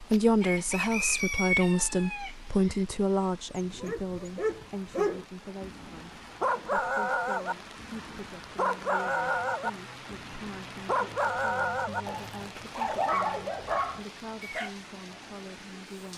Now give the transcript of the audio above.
"And yonder is the house," replied Ormiston, pointing to a large ancient building, ancient even for those times. And a crowd of hangers-on followed him as he went.